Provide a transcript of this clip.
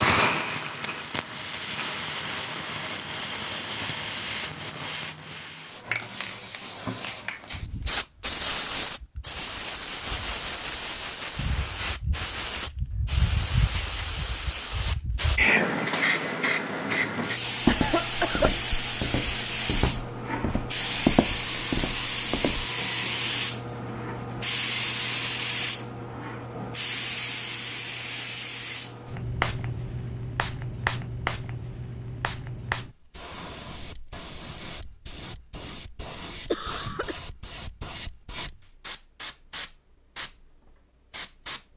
(no speech)